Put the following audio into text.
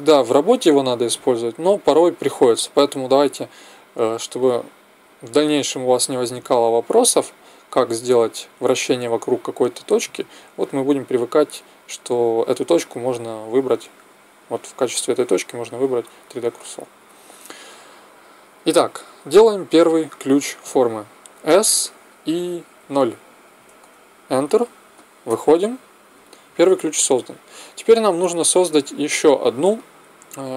Да, в работе его надо использовать, но порой приходится. Поэтому давайте, чтобы в дальнейшем у вас не возникало вопросов, как сделать вращение вокруг какой-то точки, вот мы будем привыкать, что эту точку можно выбрать, вот в качестве этой точки можно выбрать 3D-курсор. Итак, делаем первый ключ формы S и 0. Enter. Выходим. Первый ключ создан. Теперь нам нужно создать еще одну